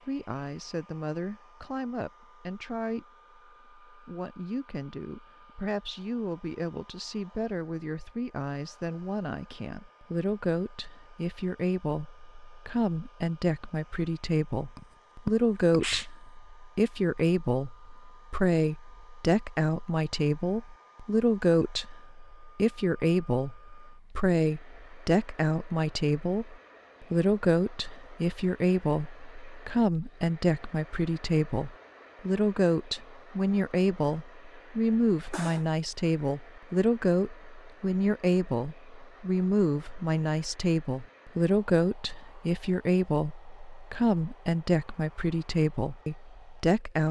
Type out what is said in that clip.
"Three Eyes," said the mother, "climb up and try what you can do. Perhaps you will be able to see better with your 3 eyes than 1 eye can." "Little goat, if you're able, come and deck my pretty table." "Little goat, if you're able, pray deck out my table." "Little goat, if you're able, pray deck out my table." "Little goat, if you're able, come and deck my pretty table." "Little goat, when you're able, remove my nice table." "Little goat, when you're able, remove my nice table." "Little goat, if you're able, come and deck my pretty table." Deck out